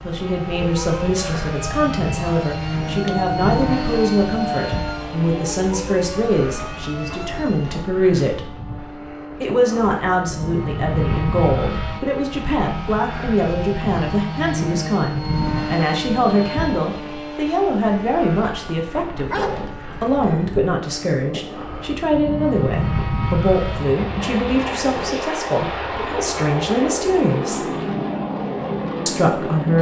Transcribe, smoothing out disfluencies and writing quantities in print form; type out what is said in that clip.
Though she had made herself mistress of its contents, however, she could have neither repose nor comfort, and with the sun's first rays she was determined to peruse it. It was not absolutely ebony and gold, but it was japan, black and yellow japan of the handsomest kind, and as she held her candle the yellow had very much the effect of gold. Alarmed, but not discouraged, she tried it another way. A bolt flew, and she believed herself successful. But how strangely mysterious! Struck on her